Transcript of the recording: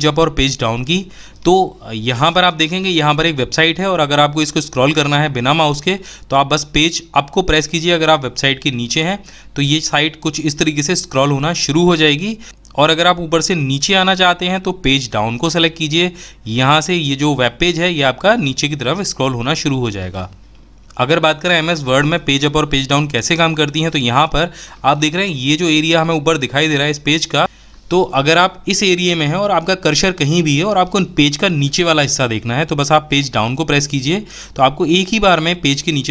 जब और page down की तो यहाँ पर आप देखेंगे यहाँ पर एक वेबसाइट है और अगर आपको इसको स्क्रॉल करना है बिना माउस के तो आप बस पेज अप को प्रेस कीजिए। अगर आप वेबसाइट के नीचे हैं तो ये साइट कुछ इस तरीके से स्क्रॉल होना शुरू हो जाएगी और अगर आप ऊपर से नीचे आना चाहते हैं तो पेज डाउन को सेलेक्ट कीजिए। यहाँ से ये जो वेब पेज है ये आपका नीचे की तरफ स्क्रॉल होना शुरू हो जाएगा। अगर बात करें MS वर्ड में पेज अप और पेज डाउन कैसे काम करती हैं तो यहाँ पर आप देख रहे हैं ये जो एरिया हमें ऊपर दिखाई दे रहा है इस पेज का, तो अगर आप इस एरिया में हैं और आपका कर्सर कहीं भी है और आपको पेज का नीचे वाला हिस्सा देखना है तो बस आप पेज डाउन को प्रेस कीजिए तो आपको एक ही बार में पेज के नीचे